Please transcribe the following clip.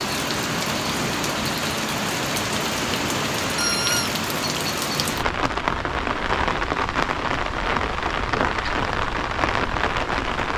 (no speech)